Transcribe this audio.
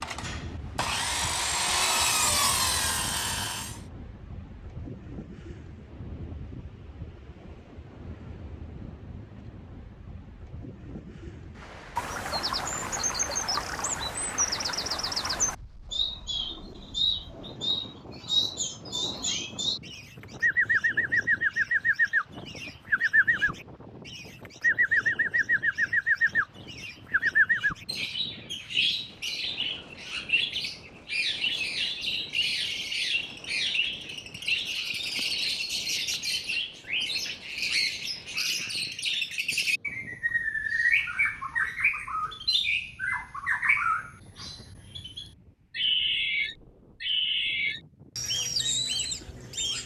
(no speech)